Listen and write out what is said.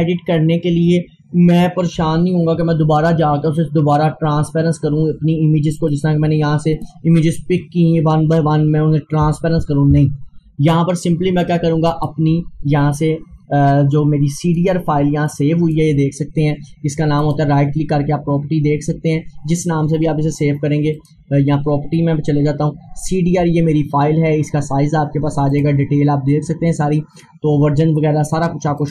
Edit करने के लिए मैं परेशान नहीं होऊंगा कि मैं दोबारा जाकर उसे दोबारा ट्रांसपेरेंस करूँ अपनी इमेजेस को। जिस तरह मैंने यहाँ से इमेजेस पिक की 1 बाय 1 मैं उन्हें ट्रांसपेरेंस करूँ, नहीं। यहाँ पर सिंपली मैं क्या करूँगा, अपनी यहाँ से जो मेरी CDR फाइल यहाँ सेव हुई है, ये देख सकते हैं, इसका नाम होता है, राइट क्लिक करके आप प्रॉपर्टी देख सकते हैं, जिस नाम से भी आप इसे सेव करेंगे। यहाँ प्रॉपर्टी में चले जाता हूँ, CDR ये मेरी फाइल है, इसका साइज़ आपके पास आ जाएगा, डिटेल आप देख सकते हैं सारी, तो वर्जन वगैरह सारा कुछ आपको